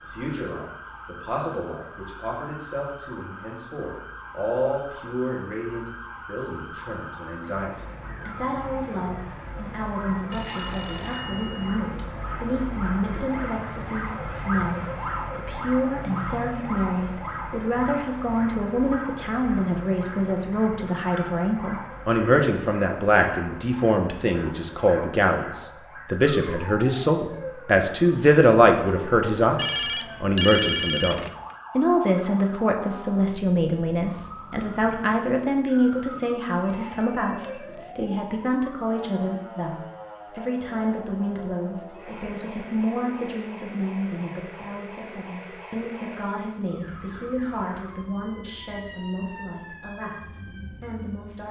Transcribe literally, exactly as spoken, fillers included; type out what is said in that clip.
Future life, the possible life which offered itself to me henceforth, all pure and radiant, filled me with tremors and anxiety. That hour of life, an hour when the lecture-set is absolutely moot, beneath the omnipotence of ecstasy, Marius, the pure and seraphic Marius, would rather have gone to a woman of the town than have raised Cosette's robe to the height of her ankle. On emerging from that black and deformed thing which is called the galleys, the bishop had hurt his soul, as too vivid a light would have hurt his eyes, on emerging from the dark. In all this, and athwart this celestial maidenliness, and without either of them being able to say how it had come about, they had begun to call each other thou. Every time that the wind blows, it bears with it more of the dreams of men than of the clouds of heaven. Things that God has made, the human heart is the one which sheds the most light, alas, and the most dark.